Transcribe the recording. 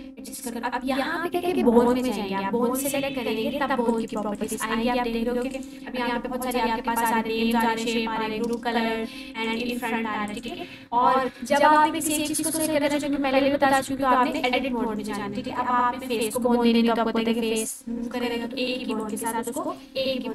अब यहाँ पे क्या बोन में जाएंगे, आप बोन सेलेक्ट करेंगे तब बोन की प्रॉपर्टीज आएंगी। आप देख रहे हो कि अब यहाँ पे बहुत सारे आपके पास आ रहे हैं, नेम्स आ रहे, शेप आ रहे, group colour and in front आ रहा है, ठीक है। और जब आप किसी एक चीज को सेलेक्ट करना चाहिए, मैं पहले भी बता चुकी हूँ, आपने एडिट मोड में जाना है, ठीक है। अब आपने फेस को बोन देने तो आपको फेस मूव करेगा तो एक ही बोन के साथ उसको एक